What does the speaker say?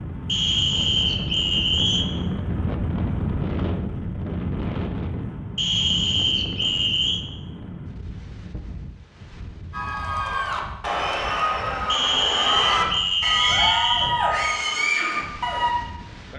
(no speech)